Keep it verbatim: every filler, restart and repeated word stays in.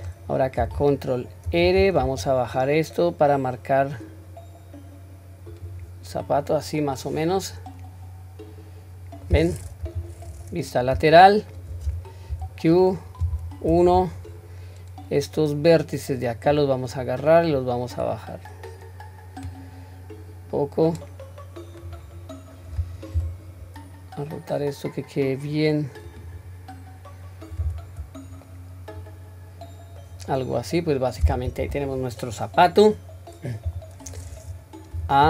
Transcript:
Ahora acá control R, vamos a bajar esto para marcar zapatos así más o menos. Ven, vista lateral, Q uno, estos vértices de acá los vamos a agarrar y los vamos a bajar poco, a rotar esto que quede bien, algo así. Pues básicamente ahí tenemos nuestro zapato. Ah,